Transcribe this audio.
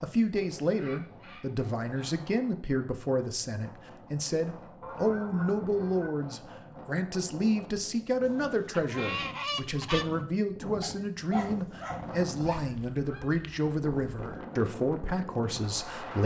A few days later, the diviners again appeared before the Senate and said, "O noble lords, grant us leave to seek out another treasure, which has been revealed to us in a dream as lying under the bridge over the river." 4 pack horses lay